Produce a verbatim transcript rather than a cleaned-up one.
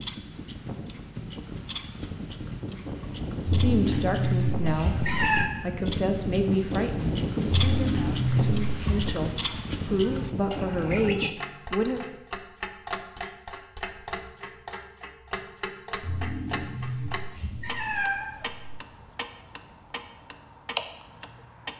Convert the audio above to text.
Seemed darkness now, I confess, made me frightened. Who turned and asked Miss Mitchell, who, but for her rage, would have